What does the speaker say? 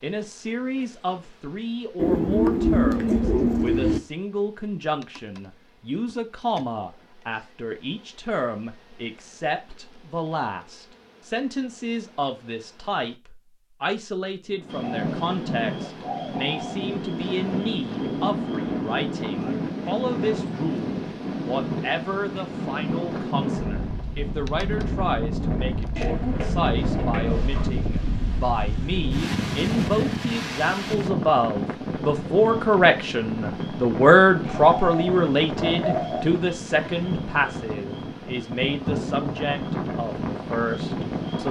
In a series of 3 or more terms with a single conjunction, use a comma after each term except the last. Sentences of this type, isolated from their context, may seem to be in need of rewriting. Follow this rule, whatever the final consonant. If the writer tries to make it more concise by omitting "by me" in both the examples above, before correction, the word properly related to the second passive is made the subject of the first.